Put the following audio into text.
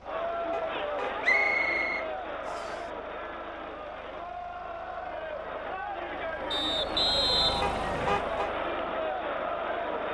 (no speech)